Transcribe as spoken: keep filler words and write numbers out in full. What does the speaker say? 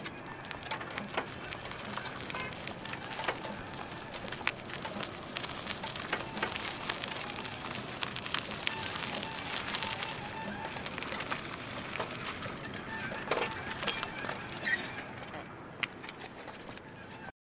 (no speech)